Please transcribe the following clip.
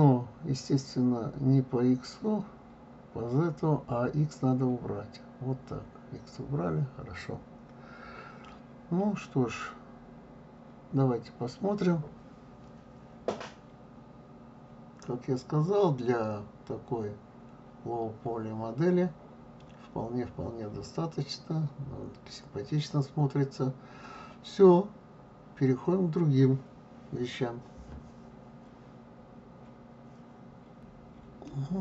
Ну, естественно, не по x, по z, а x надо убрать. Вот так. X убрали, хорошо. Ну что ж, давайте посмотрим. Как я сказал, для такой low-poly модели вполне достаточно. Симпатично смотрится. Все, переходим к другим вещам.